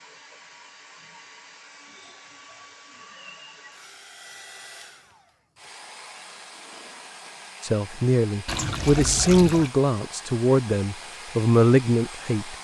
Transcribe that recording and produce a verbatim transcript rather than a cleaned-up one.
Nearly, with a single glance toward them of malignant hate.